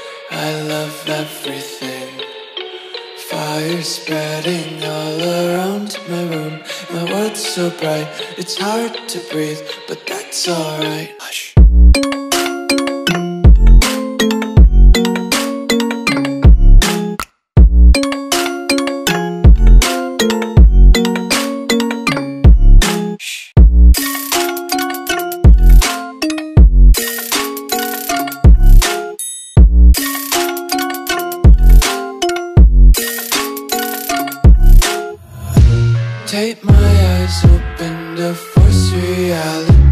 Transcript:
I love everything. Fire spreading all around my room. My world's so bright, it's hard to breathe, but that's alright. Hush. Take my eyes open to force reality.